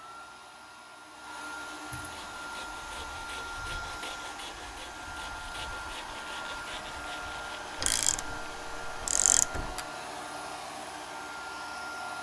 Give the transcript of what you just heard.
(no speech)